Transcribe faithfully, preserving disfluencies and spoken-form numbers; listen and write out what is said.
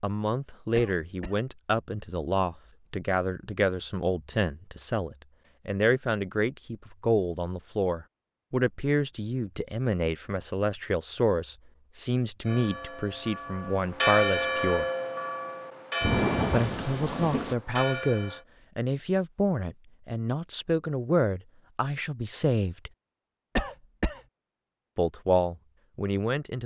A month later, he went up into the loft to gather together some old tin to sell it, and there he found a great heap of gold on the floor. What appears to you to emanate from a celestial source seems to me to proceed from one far less pure. But at twelve o'clock their power goes, and if you have borne it, and not spoken a word, I shall be saved. Boltwall, when he went into